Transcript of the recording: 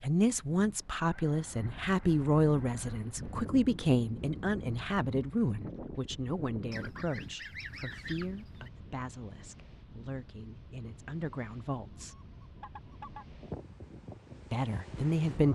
and this once populous and happy royal residence quickly became an uninhabited ruin, which no one dared approach for fear of the basilisk lurking in its underground vaults. Better than they had been